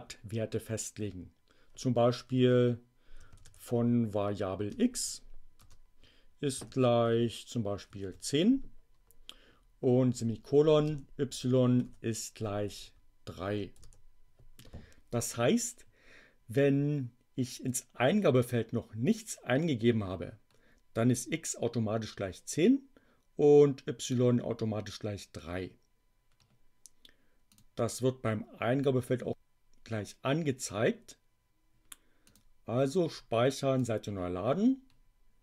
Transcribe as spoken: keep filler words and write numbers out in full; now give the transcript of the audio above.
Werte festlegen. Zum Beispiel von Variabel x ist gleich zum Beispiel zehn und Semikolon y ist gleich drei. Das heißt, wenn ich ins Eingabefeld noch nichts eingegeben habe, dann ist x automatisch gleich zehn und y automatisch gleich drei. Das wird beim Eingabefeld auch gleich angezeigt. Also speichern, Seite neu laden.